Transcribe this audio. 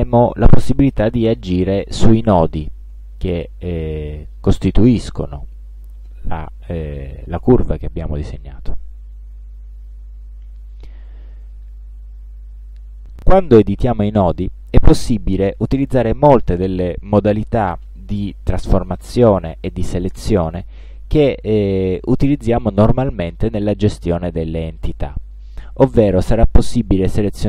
abbiamo la possibilità di agire sui nodi che costituiscono la curva che abbiamo disegnato. Quando editiamo i nodi è possibile utilizzare molte delle modalità di trasformazione e di selezione che utilizziamo normalmente nella gestione delle entità, ovvero sarà possibile selezionare